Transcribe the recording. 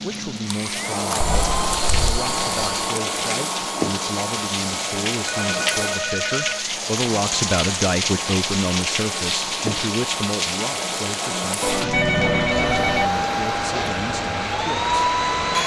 Which will be more strong? The rocks about 12 trout, and it's lava beneath the pool is going to disturb the fisher, or the rocks about a dike which opened on the surface, and through which the molten rock flows to some